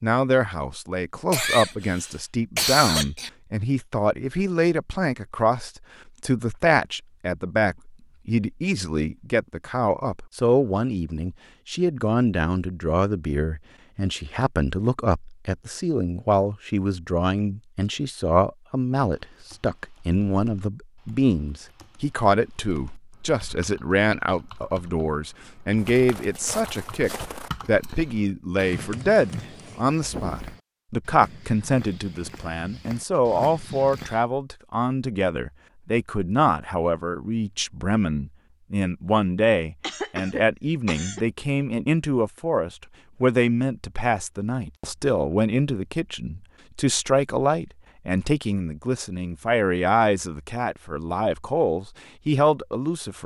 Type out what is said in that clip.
Now their house lay close up against a steep down, and he thought if he laid a plank across to the thatch at the back, he'd easily get the cow up. So one evening she had gone down to draw the beer, and she happened to look up at the ceiling while she was drawing, and she saw a mallet stuck in one of the beams. He caught it too, just as it ran out of doors, and gave it such a kick that Piggy lay for dead on the spot. The cock consented to this plan, and so all four travelled on together. They could not, however, reach Bremen in one day, and at evening they came into a forest where they meant to pass the night. Still went into the kitchen to strike a light, and taking the glistening, fiery eyes of the cat for live coals, he held a lucifer